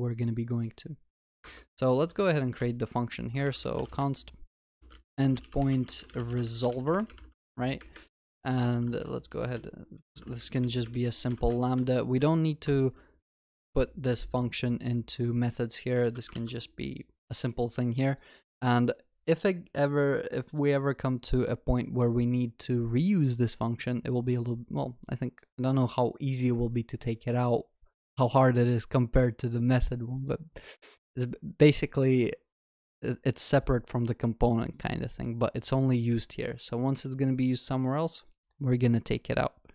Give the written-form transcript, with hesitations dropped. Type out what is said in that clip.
we're going to be going to. So let's go ahead and create the function here. So const endpoint resolver, right? And let's go ahead. This can just be a simple lambda. We don't need to put this function into methods here. This can just be a simple thing here. And if we ever come to a point where we need to reuse this function, it will be a little, well, I don't know how easy it will be to take it out, how hard it is compared to the method one, but it's basically, it's separate from the component kind of thing, but it's only used here. So once it's going to be used somewhere else, we're going to take it out.